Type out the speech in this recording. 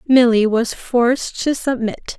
Millie was forced to submit.